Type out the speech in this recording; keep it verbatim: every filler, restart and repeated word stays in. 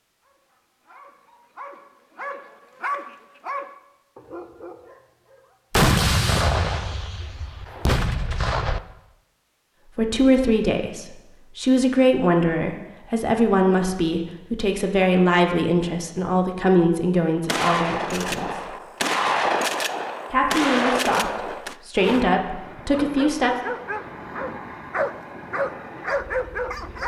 For two or three days. She was a great wanderer, as everyone must be who takes a very lively interest in all the comings and goings of all their acquaintances. Captain Luna stopped, straightened up, took a few steps